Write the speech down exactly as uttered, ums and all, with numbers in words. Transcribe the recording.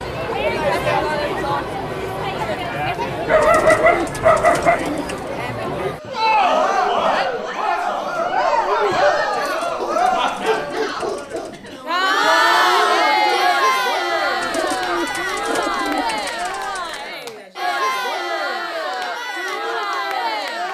(no speech)